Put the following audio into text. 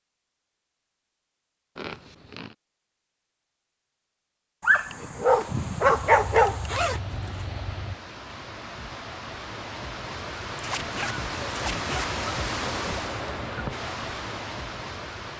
(no speech)